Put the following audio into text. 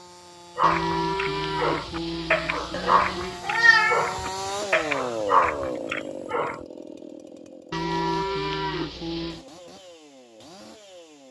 (no speech)